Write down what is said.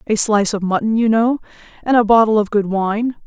A slice of mutton, you know, and a bottle of good wine.